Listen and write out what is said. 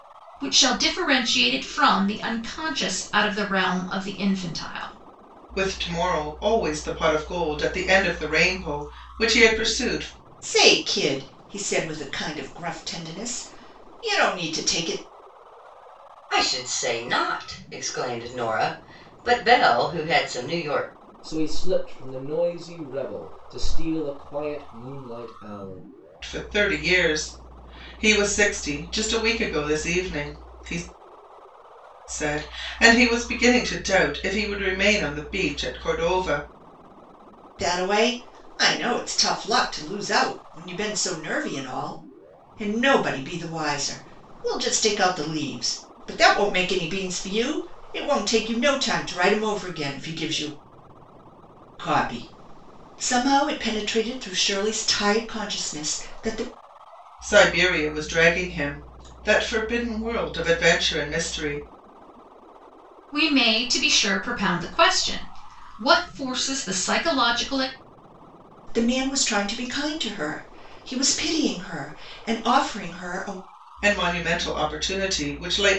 which shall differentiate it from the unconscious out of the realm of the infantile. With tomorrow always the pot of gold at the end of the rainbow which he had pursued. "Say, kid," he said with a kind of gruff tenderness, "you don't need to take it." "I should say not," exclaimed Nora, but Belle, who had some New York... So he slipped from the noisy revel to steal a quiet moonlight hour. For 30 years. He was 60 just a week ago this evening, he said, and he was beginning to doubt if he would remain on the beach at Cordova. "That-a-way, I know it's tough luck to lose out when you've been so nervy and all. And nobody be the wiser. We'll just take out the leaves. But that won't make any beans for you. It won't take you no time to write 'em over again if he gives you copy." Somehow it penetrated through Shirley's tired consciousness that the Siberia was dragging him, that forbidden world of adventure and mystery. We may, to be sure, propound the question, what forces the psychological... The man was trying to be kind to her. He was pitying her and offering her a monumental opportunity which lay